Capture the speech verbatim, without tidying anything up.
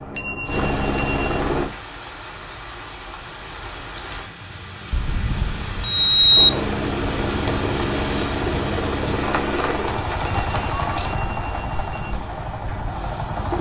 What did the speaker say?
(no speech)